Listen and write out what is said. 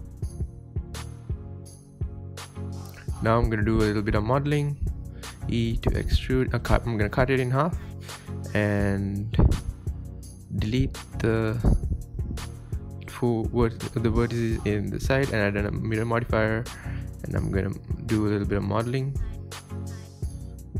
Now I'm going to do a little bit of modeling. E to extrude, I'm going to cut it in half and delete the vertices in the side, and add a mirror modifier, and I'm going to do a little bit of modeling.